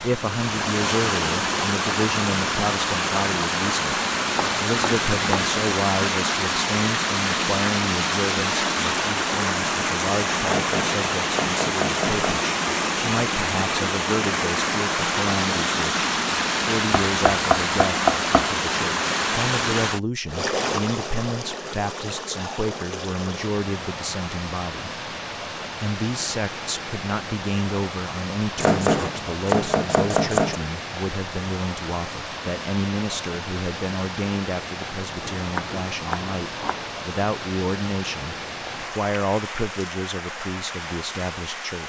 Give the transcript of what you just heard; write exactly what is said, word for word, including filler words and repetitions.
If, a hundred years earlier, when the division in the Protestant body was recent, Elizabeth had been so wise as to abstain from requiring the observance of a few creeds which a large part of her subjects considered Popish, she might perhaps have averted those fearful calamities which, forty years after her death, afflicted the Church. At the time of the Revolution, the Independents, Baptists, and Quakers were a majority of the dissenting body; and these sects could not be gained over on any terms which the lowest Low Churchmen would have been willing to offer. That any minister who had been ordained after the Presbyterian fashion might, without reordination, acquire all the privileges of a priest of the Established Church.